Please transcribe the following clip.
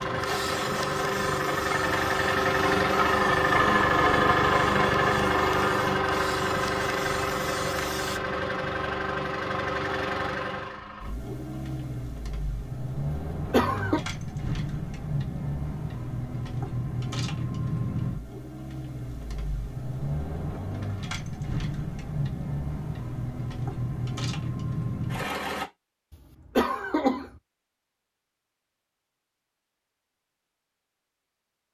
(no speech)